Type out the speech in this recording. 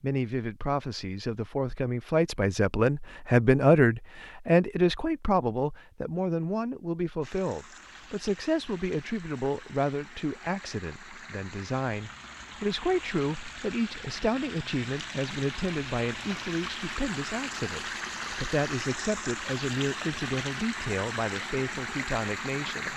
Many vivid prophecies of the forthcoming flights by Zeppelin have been uttered, and it is quite probable that more than one will be fulfilled. But success will be attributable rather to accident than design. It is quite true that each astounding achievement has been attended by an equally stupendous accident, but that is accepted as a mere incidental detail by the faithful Teutonic nation.